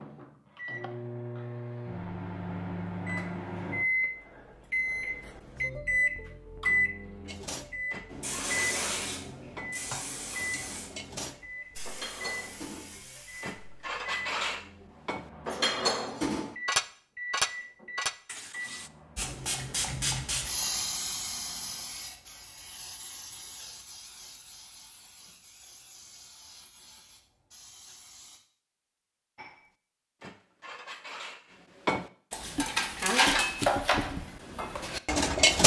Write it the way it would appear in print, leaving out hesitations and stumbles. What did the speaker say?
(no speech)